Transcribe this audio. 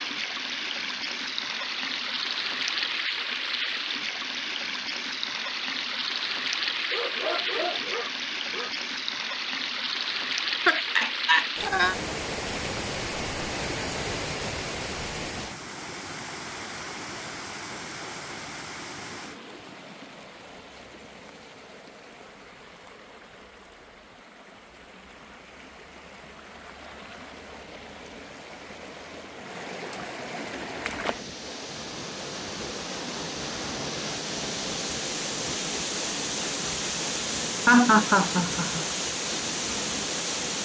Ha ha ha ha ha.